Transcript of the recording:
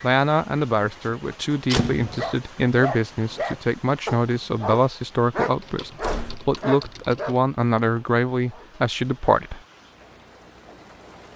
Lyanna and the barrister were too deeply interested in their business to take much notice of Bella's hysterical outburst, but looked at one another gravely as she departed.